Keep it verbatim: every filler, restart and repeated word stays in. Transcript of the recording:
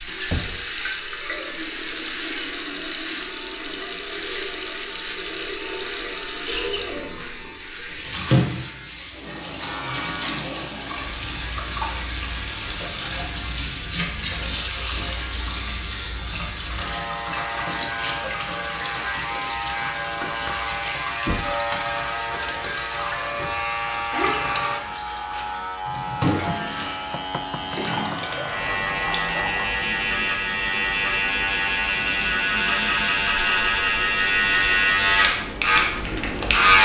(no speech)